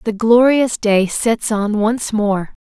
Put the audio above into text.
The glorious day sets on once more.